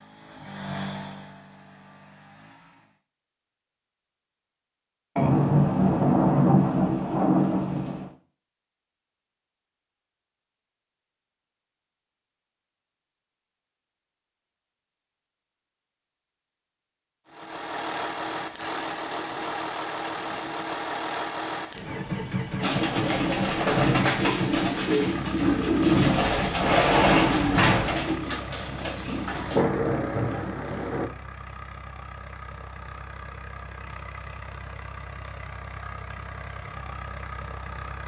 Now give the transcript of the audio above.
(no speech)